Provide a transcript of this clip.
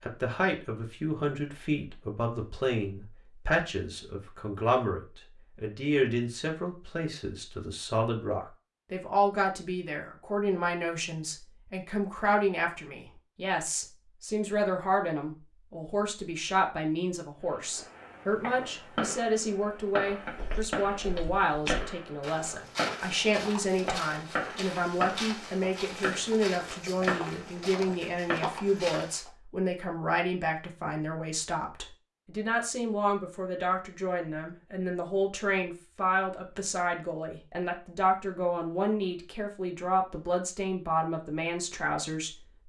At the height of a few hundred feet above the plain, patches of conglomerate adhered in several places to the solid rock. They've all got to be there, according to my notions, and come crowding after me. Yes, seems rather hard on him. A horse to be shot by means of a horse. Hurt much? He said as he worked away. Just watching the while as I'm taking a lesson. I shan't lose any time, and if I'm lucky, I may get here soon enough to join you in giving the enemy a few bullets when they come riding back to find their way stopped. It did not seem long before the doctor joined them, and then the whole train filed up the side gully, and let the doctor go on one knee to carefully draw up the blood-stained bottom of the man's trousers,